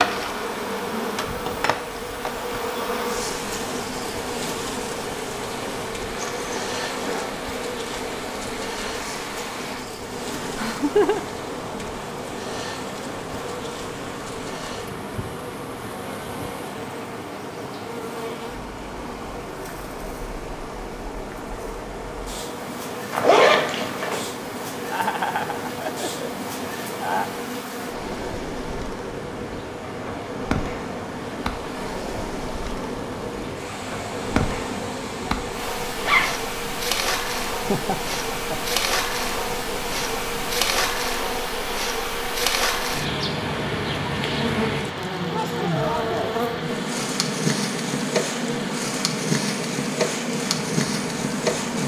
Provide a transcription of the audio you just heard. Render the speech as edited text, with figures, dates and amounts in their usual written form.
(no speech)